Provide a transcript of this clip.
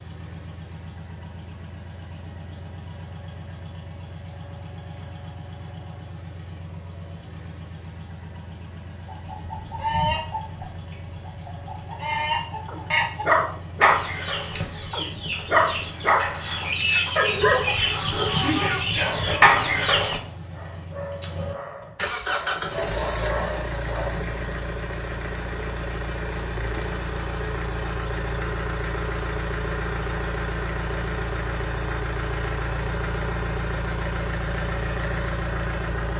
(no speech)